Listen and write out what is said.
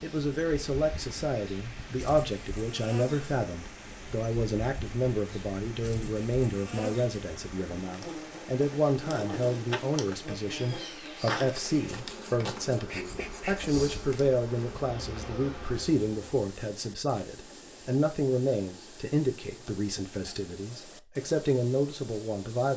It was a very select society, the object of which I never fathomed, though I was an active member of the body during the remainder of my residence at Rivermouth, and at one time held the onerous position of F.C. (First Centipede), action which prevailed in the classes the week preceding the 4th had subsided, and nothing remains to indicate the recent festivities, excepting a noticeable want of eyebrows.